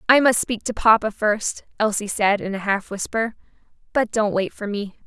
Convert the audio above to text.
"I must speak to Papa first," Elsie said in a half-whisper. "But don't wait for me."